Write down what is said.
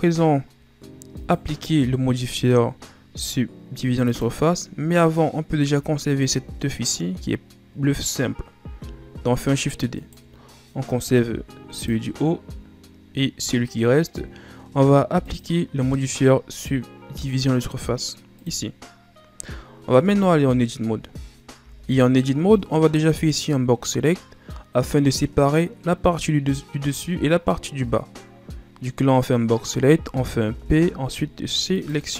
présent, appliquer le modifier subdivision de surface, mais avant on peut déjà conserver cette œuf-ci qui est l'œuf simple. Donc on fait un Shift D, on conserve celui du haut et celui qui reste. On va appliquer le modifier subdivision de surface ici. On va maintenant aller en Edit Mode. Et en Edit Mode, on va déjà faire ici un Box Select afin de séparer la partie du dessus et la partie du bas. Du coup là on fait un Box Select, on fait un P, ensuite sélection.